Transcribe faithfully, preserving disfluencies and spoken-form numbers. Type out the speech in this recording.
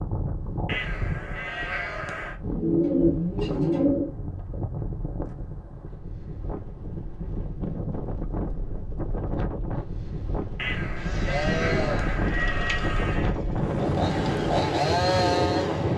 (no speech)